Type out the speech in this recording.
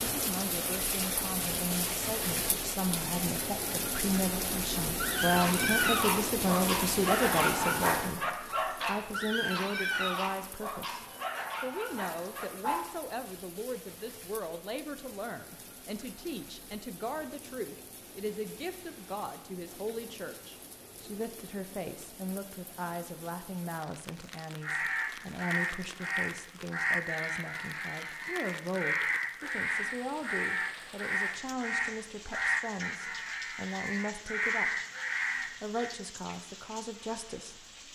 My bursting confident excitement which somehow had an effect of premeditation. Well, you can't take the discipline over to suit everybody, said Walton. I presume it was ordered for a wise purpose. For we know that whensoever the lords of this world labor to learn, and to teach, and to guard the truth, it is a gift of God to his holy church. She lifted her face and looked with eyes of laughing malice into Annie's, and Annie pushed her face against Idell's neck and cried, "You're a rogue. He thinks, as we all do, that it was a challenge to Mr. Peck's friends, and that we must take it up. A righteous cause, the cause of justice.